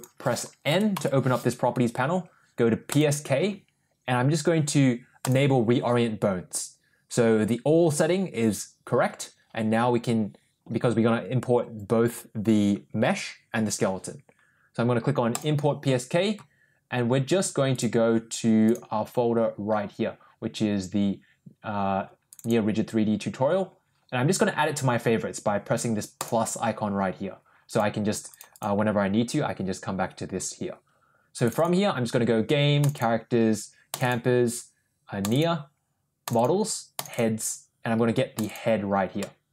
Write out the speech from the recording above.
press N to open up this properties panel, go to PSK, and I'm just going to enable reorient bones. So the all setting is correct, and now we can, because we're going to import both the mesh and the skeleton. So I'm going to click on import PSK, and we're just going to go to our folder right here, which is the Near Rigid 3D tutorial. And I'm just going to add it to my favorites by pressing this plus icon right here. So I can just, whenever I need to, I can just come back to this here. So from here, I'm just going to go game, characters, campers, near, models, heads, and I'm going to get the head right here.